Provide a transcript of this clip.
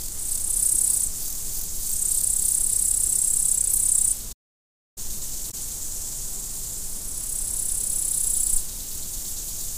(no speech)